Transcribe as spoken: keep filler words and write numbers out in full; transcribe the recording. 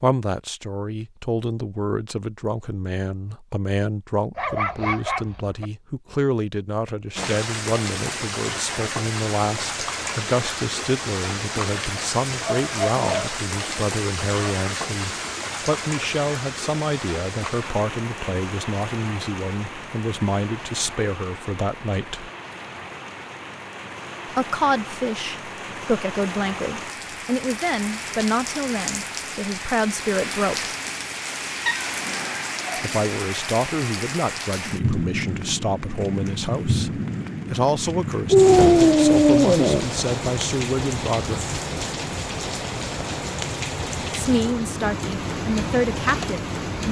From that story, told in the words of a drunken man, a man drunk and bruised and bloody, who clearly did not understand in one minute the words spoken in the last, Augustus did learn that there had been some great row between his brother and Harry Annesley. But Michel had some idea that her part in the play was not an easy one, and was minded to spare her for that night. A codfish, Cook echoed blankly, and it was then, but not till then, that his proud spirit broke. If I were his daughter, he would not grudge me permission to stop at home in his house. It also occurs to defend himself from what has been said by Sir William Brodrick. Smee and Starkey, and the third a captive,